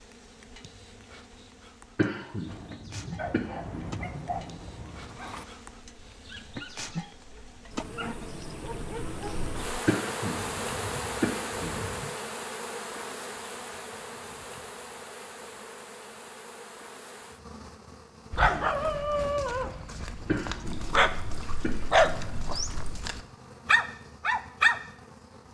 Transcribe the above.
(no speech)